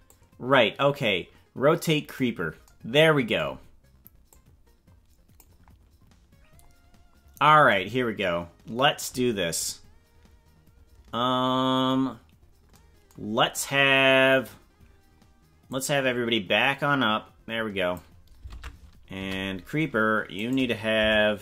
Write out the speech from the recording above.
Right, okay. Rotate creeper. There we go. Alright, here we go. Let's do this. Let's have everybody back on up. There we go. And Creeper, you need to have